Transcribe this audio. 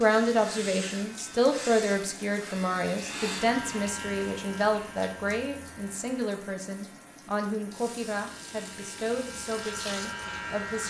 grounded observation, still further obscured for Marius the dense mystery which enveloped that grave and singular person on whom Courfeyrac had bestowed so discern of his